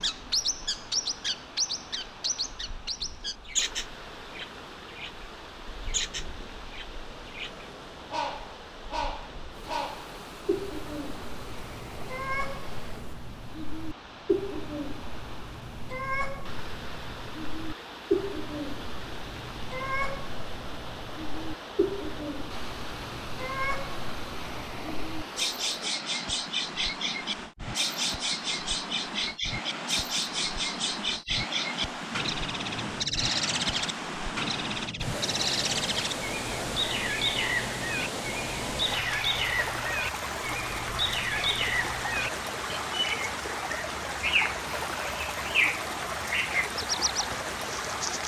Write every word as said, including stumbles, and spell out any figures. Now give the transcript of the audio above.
(no speech)